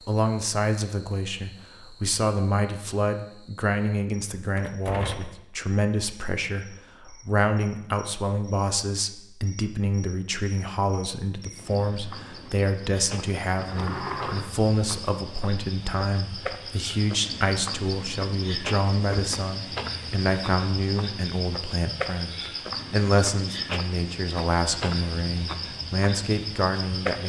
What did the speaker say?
Along the sides of the glacier, we saw the mighty flood grinding against the granite walls with tremendous pressure, rounding outswelling bosses and deepening the retreating hollows into the forms they are destined to have when, in the fullness of appointed time, the huge ice tool shall be withdrawn by the sun, and I found new and old plant friends, and lessons on nature's Alaskan moraine, landscape gardening that